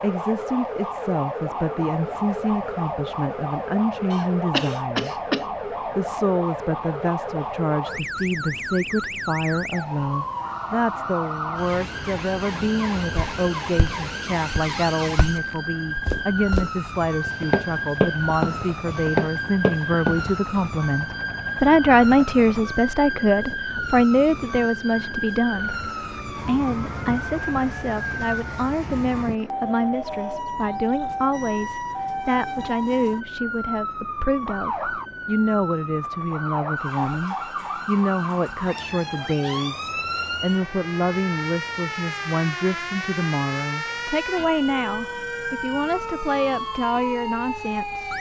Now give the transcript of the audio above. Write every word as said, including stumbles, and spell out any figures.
Existence itself is but the unceasing accomplishment of an unchanging desire. The soul is but the vestal charged to feed the sacred fire of love. That's the worst of ever being with an audacious chap like that old Nickleby. Again Missus Sliderskew chuckled, but modesty forbade her assenting verbally to the compliment. But I dried my tears as best I could, for I knew that there was much to be done. And I said to myself that I would honour the memory of my mistress by doing always that which I knew she would have approved of. You know what it is to be in love with a woman. You know how it cuts short the days, and with what loving listlessness one drifts into the morrow. Take it away now, if you want us to play up to all your nonsense.